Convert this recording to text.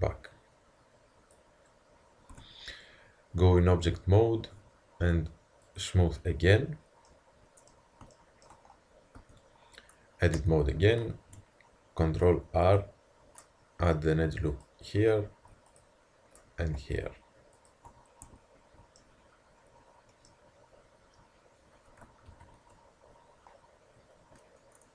back. Go in object mode and smooth again. Edit mode again. Control R, add an edge loop here and here.